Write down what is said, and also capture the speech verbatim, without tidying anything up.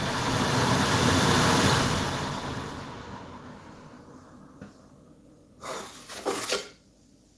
(no speech)